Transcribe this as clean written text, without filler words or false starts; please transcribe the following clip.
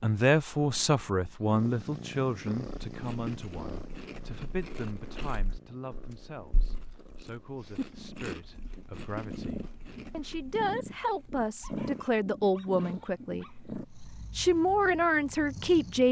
and therefore suffereth one little children to come unto one, to forbid them betimes to love themselves, so causeth the spirit of gravity. And she does help us, declared the old woman quickly. She more 'n earns her keep,